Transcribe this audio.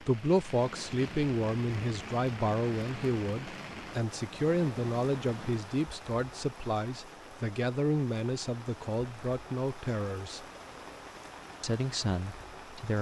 Tublo Fox, sleeping warm in his dry burrow when he would, and secure in the knowledge of his deep-stored supplies, the gathering menace of the cold brought no terrors. Setting sun,